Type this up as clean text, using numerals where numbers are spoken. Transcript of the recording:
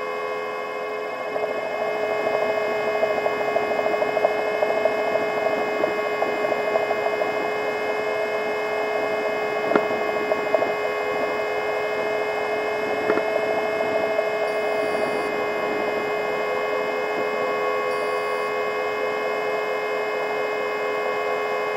(no speech)